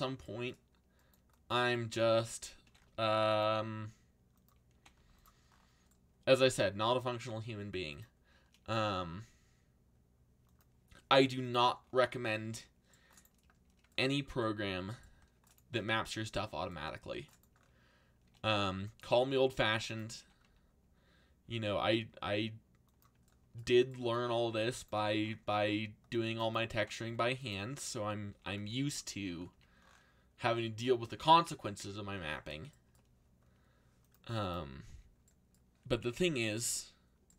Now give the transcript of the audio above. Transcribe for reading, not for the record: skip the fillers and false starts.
some point I'm just, as I said, not a functional human being. I do not recommend any program that maps your stuff automatically. Call me old-fashioned. You know, I did learn all this by doing all my texturing by hand, so I'm used to having to deal with the consequences of my mapping. But the thing is,